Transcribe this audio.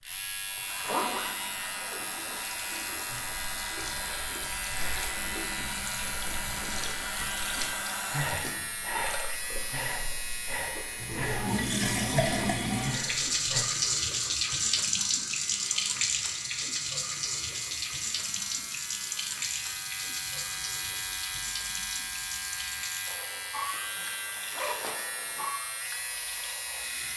(no speech)